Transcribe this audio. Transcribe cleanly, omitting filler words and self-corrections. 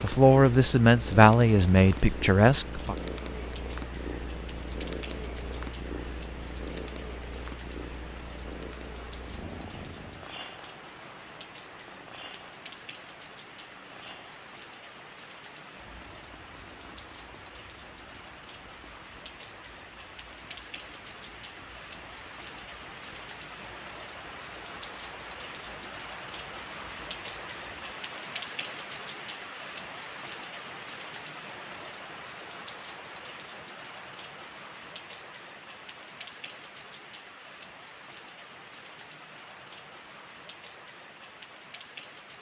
The floor of this immense valley is made picturesque